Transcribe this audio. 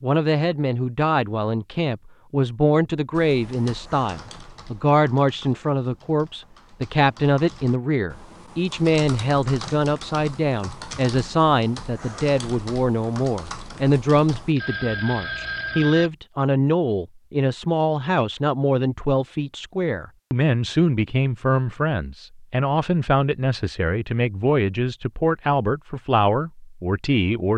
One of the headmen who died while in camp was borne to the grave in this style. A guard marched in front of the corpse, the captain of it in the rear. Each man held his gun upside down as a sign that the dead would war no more, and the drums beat the dead march. He lived on a knoll in a small house not more than 12 feet square. Men soon became firm friends, and often found it necessary to make voyages to Port Albert for flour, or tea, or